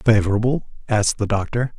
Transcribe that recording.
Favorable? Asked the doctor.